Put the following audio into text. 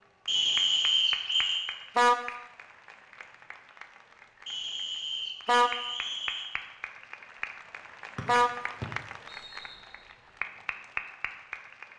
(no speech)